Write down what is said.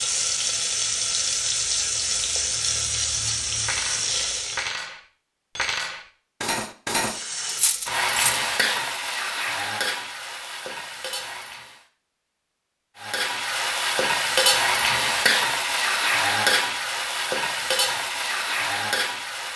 (no speech)